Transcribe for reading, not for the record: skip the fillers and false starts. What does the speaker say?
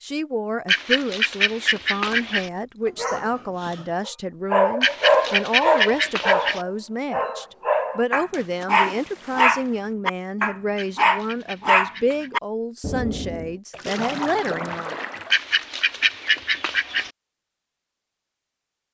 She wore a foolish little chiffon hat which the alkali dust had ruined, and all the rest of her clothes matched. But over them the enterprising young man had raised one of those big old sunshades that had lettering on it.